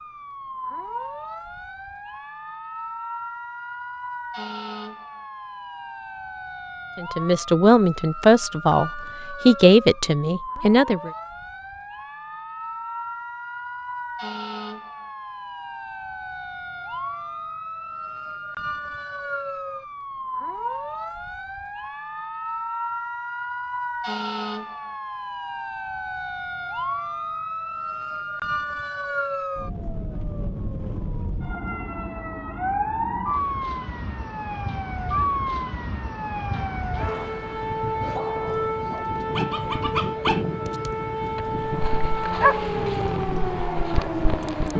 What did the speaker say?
To Mr. Wilmington, first of all, he gave it to me. Another room.